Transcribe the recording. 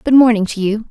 Good morning to you.